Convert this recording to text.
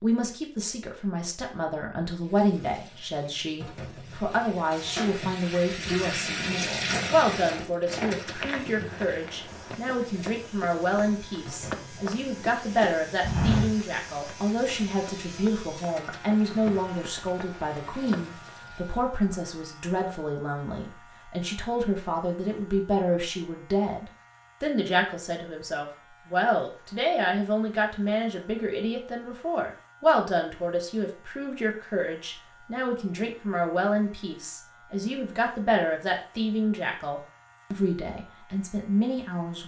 "We must keep the secret from my stepmother until the wedding day," said she, "for otherwise she will find a way to do us some evil." "Well done, Gordus, you have proved your courage. Now we can drink from our well in peace, as you have got the better of that thieving jackal." Although she had such a beautiful home, and was no longer scolded by the queen, the poor princess was dreadfully lonely, and she told her father that it would be better if she were dead. Then the jackal said to himself, "Well, today I have only got to manage a bigger idiot than before. Well done, Tortoise, you have proved your courage. Now we can drink from our well in peace, as you have got the better of that thieving jackal." Every day, and spent many hours